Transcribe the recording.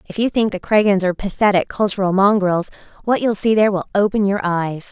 If you think the Kragans are pathetic cultural mongrels, what you'll see there will open your eyes.